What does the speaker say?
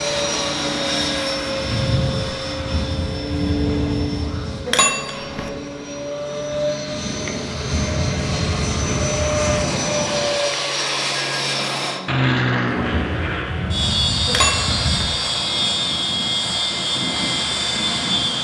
(no speech)